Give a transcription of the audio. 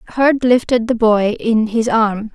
Herd lifted the boy in his arm.